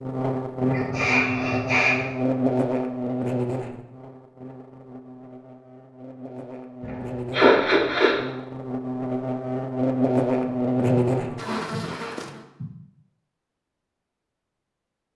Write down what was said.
(no speech)